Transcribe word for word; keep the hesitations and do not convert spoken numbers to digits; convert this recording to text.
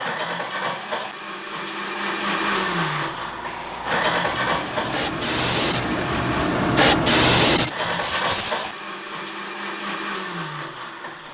(no speech)